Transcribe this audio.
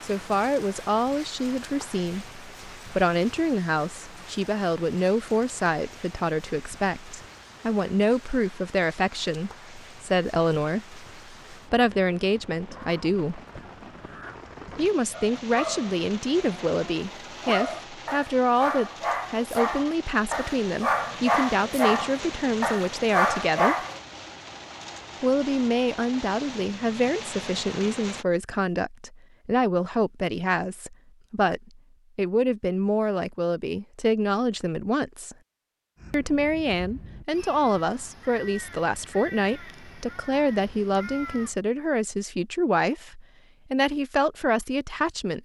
So far it was all as she had foreseen, but on entering the house, she beheld what no foresight had taught her to expect. "I want no proof of their affection," said Elinor, "but of their engagement I do." "You must think wretchedly indeed of Willoughby, if, after all that has openly passed between them, you can doubt the nature of the terms on which they are together." "Willoughby may undoubtedly have very sufficient reasons for his conduct, and I will hope that he has. But it would have been more like Willoughby to acknowledge them at once. To Mary Anne, and to all of us, for at least the last fortnight, declared that he loved and considered her as his future wife, and that he felt for us the attachment